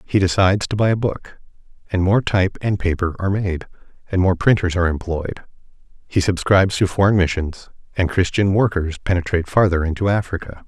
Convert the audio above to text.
he decides to buy a book, and more type and paper are made, and more printers are employed. He subscribes to foreign missions, and Christian workers penetrate farther into Africa.